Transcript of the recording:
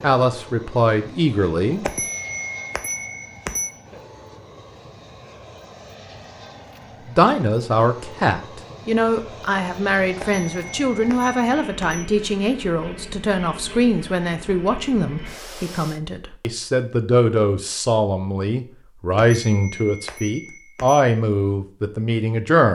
Alice replied eagerly. Dinah's our cat. You know, I have married friends with children who have a hell of a time teaching 8-year-olds to turn off screens when they're through watching them, he commented. Said the dodo solemnly, rising to its feet. I move that the meeting adjourn.